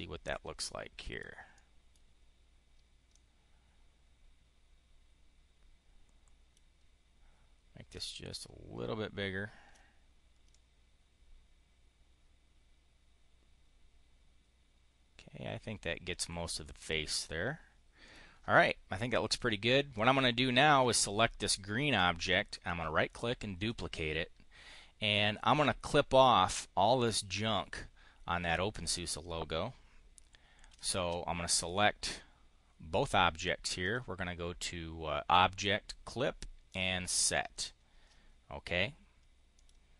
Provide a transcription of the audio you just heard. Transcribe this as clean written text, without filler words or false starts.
See what that looks like here. Make this just a little bit bigger. Okay, I think that gets most of the face there. Alright, I think that looks pretty good. What I'm going to do now is select this green object. I'm going to right click and duplicate it. And I'm going to clip off all this junk on that OpenSUSE logo. So I'm going to select both objects here. We're going to go to Object, Clip, and Set. Okay.